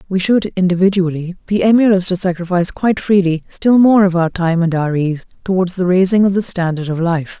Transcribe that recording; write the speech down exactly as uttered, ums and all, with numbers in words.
We should, individually, be emulous to sacrifice quite freely still more of our time and our ease towards the raising of the standard of life.